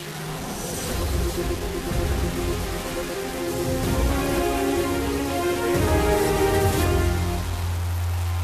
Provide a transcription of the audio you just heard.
(no speech)